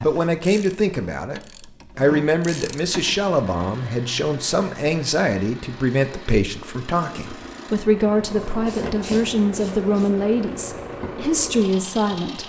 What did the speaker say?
But when I came to think about it, I remembered that Mrs. Schallibaum had shown some anxiety to prevent the patient from talking. With regard to the private diversions of the Roman ladies, history is silent.